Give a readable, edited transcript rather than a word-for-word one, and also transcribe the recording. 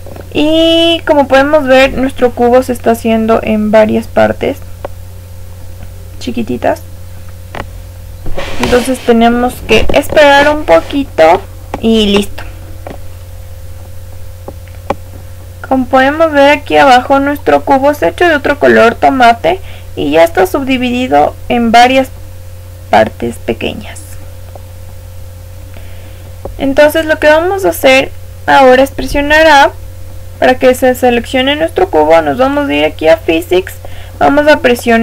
Y como podemos ver, nuestro cubo se está haciendo en varias partes chiquititas. Entonces tenemos que esperar un poquito y listo. Como podemos ver aquí abajo, nuestro cubo es hecho de otro color tomate y ya está subdividido en varias partes pequeñas. Entonces lo que vamos a hacer ahora es presionar A para que se seleccione nuestro cubo. Nos vamos a ir aquí a Physics, vamos a presionar